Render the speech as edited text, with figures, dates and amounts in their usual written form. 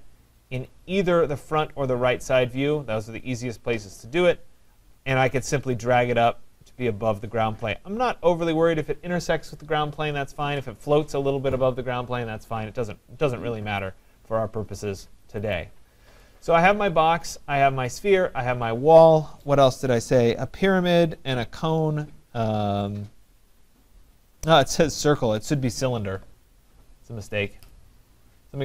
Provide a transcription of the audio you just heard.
in either the front or the right side view. Those are the easiest places to do it. And I could simply drag it up to be above the ground plane. I'm not overly worried if it intersects with the ground plane, that's fine. If it floats a little bit above the ground plane, that's fine. It doesn't really matter for our purposes today. So I have my box, I have my sphere, I have my wall. What else did I say? A pyramid and a cone. No, it says circle. It should be cylinder. It's a mistake.